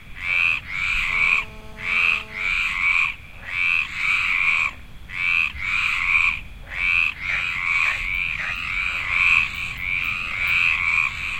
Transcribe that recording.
(no speech)